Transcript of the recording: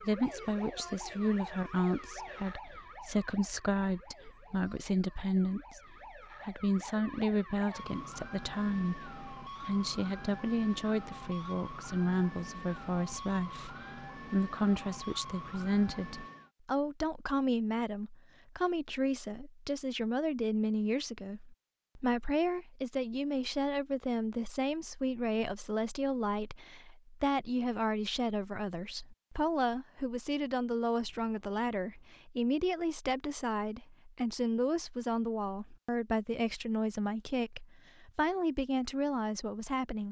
limits by which this rule of her aunt's had circumscribed Margaret's independence had been silently rebelled against at the time, and she had doubly enjoyed the free walks and rambles of her forest life, and the contrast which they presented. Oh, don't call me madam. Call me Teresa, just as your mother did many years ago. My prayer is that you may shed over them the same sweet ray of celestial light that you have already shed over others. Paula, who was seated on the lowest rung of the ladder, immediately stepped aside, and soon Louis was on the wall, heard by the extra noise of my kick, finally began to realize what was happening.